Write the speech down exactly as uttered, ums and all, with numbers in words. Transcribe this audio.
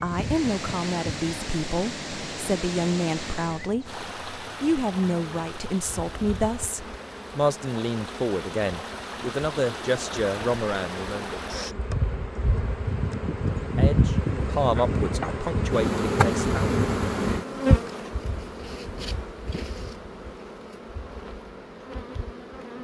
"I am no comrade of these people," said the young man proudly. "You have no right to insult me thus." Marsden leaned forward again. With another gesture Romoran remembered. Edge, palm upwards, punctuated in case found.